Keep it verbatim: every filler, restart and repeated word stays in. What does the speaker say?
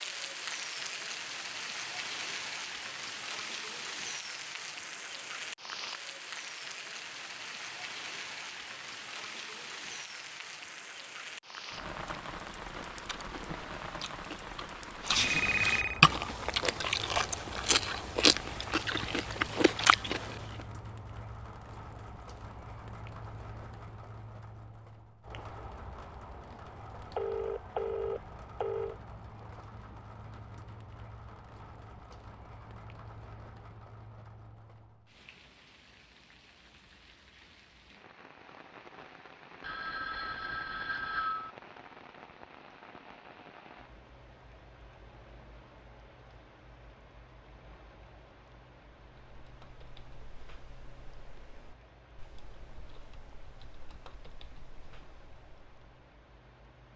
(no speech)